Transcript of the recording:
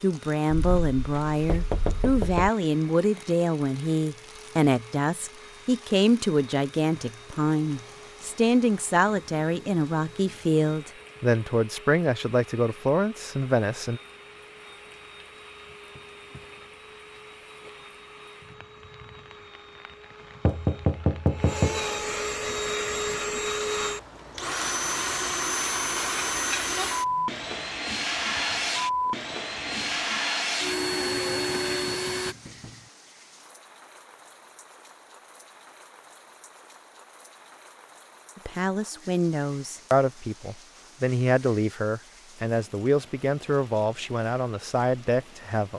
through bramble and briar, through valley and wooded dale went he, and at dusk he came to a gigantic pine, standing solitary in a rocky field. Then towards spring I should like to go to Florence and Venice and... Palace windows. Crowd of people. Then he had to leave her, and as the wheels began to revolve, she went out on the side deck to have